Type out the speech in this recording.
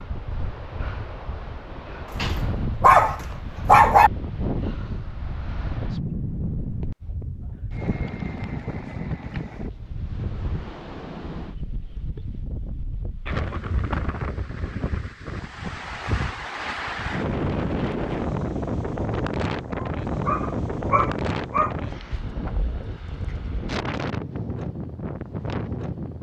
(no speech)